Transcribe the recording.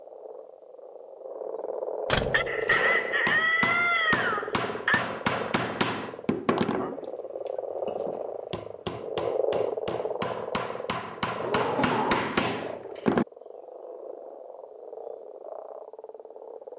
(no speech)